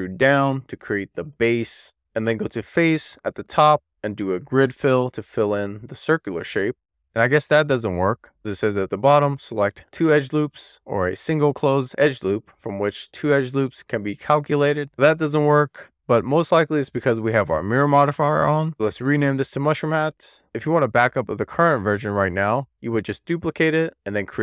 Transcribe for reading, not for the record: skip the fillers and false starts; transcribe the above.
down to create the base, and then go to face at the top and do a grid fill to fill in the circular shape. And I guess that doesn't work. It says at the bottom, select 2 edge loops or a single closed edge loop from which 2 edge loops can be calculated. That doesn't work, but most likely it's because we have our mirror modifier on. So let's rename this to mushroom hat. If you want a backup of the current version right now, you would just duplicate it and then create